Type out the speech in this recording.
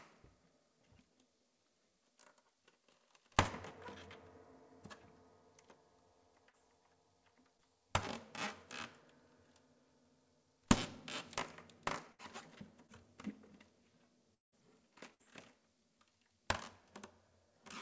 (no speech)